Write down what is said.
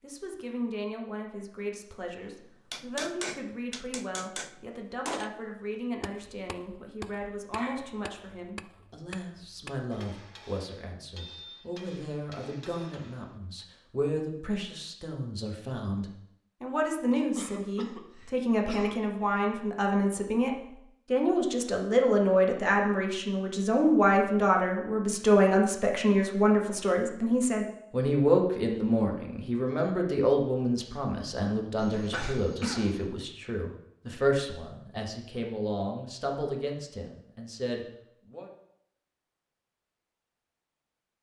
This was giving Daniel one of his greatest pleasures. Although he could read pretty well, yet the double effort of reading and understanding what he read was almost too much for him. "Alas, my love," was her answer, "over there are the Garnet Mountains, where the precious stones are found." "And what is the news?" said he, taking a pannikin of wine from the oven and sipping it. Daniel was just a little annoyed at the admiration which his own wife and daughter were bestowing on the Specksioneer's wonderful stories, and he said, "When he woke in the morning, he remembered the old woman's promise and looked under his pillow to see if it was true. The first one, as he came along, stumbled against him and said,